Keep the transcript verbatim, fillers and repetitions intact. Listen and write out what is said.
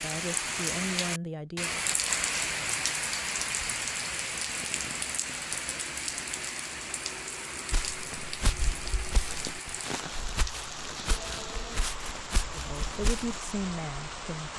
artist to anyone the idea. It would be the same man,